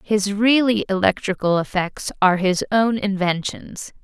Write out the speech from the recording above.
His really electrical effects are his own inventions.